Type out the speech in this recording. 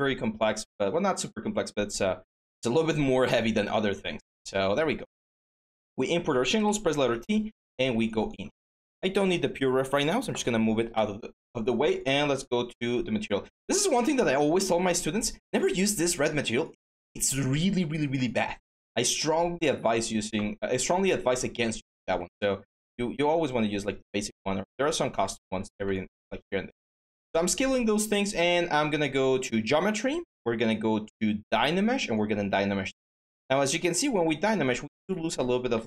very complex, but well, not super complex, but it's a little bit more heavy than other things. So there we go. We import our shingles, press letter T, and we go in. I don't need the pure ref right now, so I'm just going to move it out of the way, and let's go to the material. This is one thing that I always tell my students, never use this red material. It's really, really, really bad. I strongly advise against using that one. So you always want to use like the basic one, or there are some custom ones like here and there. So I'm scaling those things, and I'm going to go to geometry. We're going to go to Dynamesh, and we're going to Dynamesh. Now, as you can see, when we Dynamesh, we do lose a little bit of